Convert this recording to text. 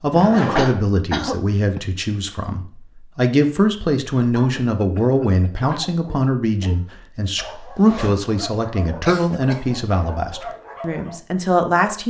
Of all incredibilities that we have to choose from, I give first place to a notion of a whirlwind pouncing upon a region and scrupulously selecting a turtle and a piece of alabaster. Rooms until at last he